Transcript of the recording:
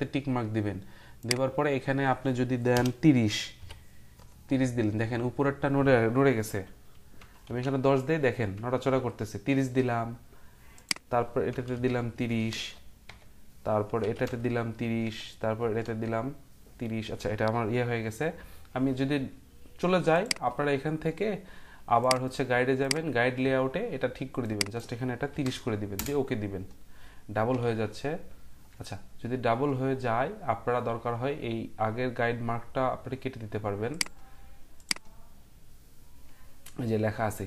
Tick mark দিবেন। দেওয়ার পরে এখানে আপনি যদি দেন 30 দিলেন, দেখেন উপরেরটা নড়ে গেছে। আমি এখানে 10 দিয়ে দেখেন নড়াচড়া করতেছে। 30 দিলাম, তারপর এটাতে দিলাম 30, তারপর এটাতে দিলাম 30, তারপর এটাতে দিলাম 30। আচ্ছা, এটা আমার হয়ে গেছে। আমি যদি চলে যাই, আপনারা এখান থেকে আবার হচ্ছে গাইডে যাবেন, গাইড লেআউটে এটা ঠিক করে দিবেন, জাস্ট এখানে এটা 30 করে দিবেন, দিয়ে ওকে দিবেন। ডাবল হয়ে যাচ্ছে। আচ্ছা, যদি ডাবল হয়ে যায় আপনারা দরকার হয় এই আগের গাইড মার্কটা আপনি কেটে দিতে পারবেন, এই যে লেখা আছে